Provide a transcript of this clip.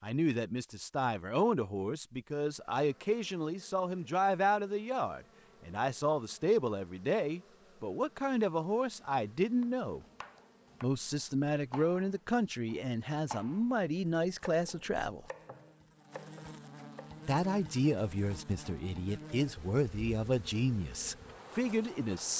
I knew that Mr. Stiver owned a horse because I occasionally saw him drive out of the yard, and I saw the stable every day, but what kind of a horse I didn't know. Most systematic road in the country, and has a mighty nice class of travel. That idea of yours, Mr. Idiot, is worthy of a genius. Figured in a